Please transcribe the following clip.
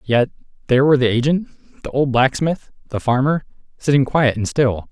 Yet there were the agent, the old blacksmith, the farmer, sitting quiet and still,